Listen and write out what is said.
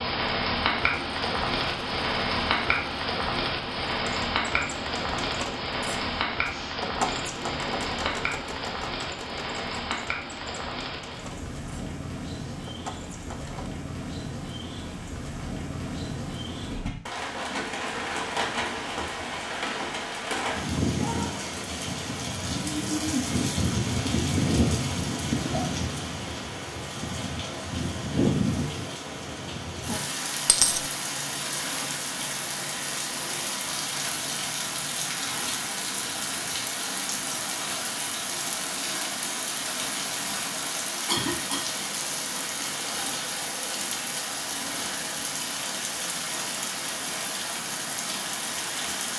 (no speech)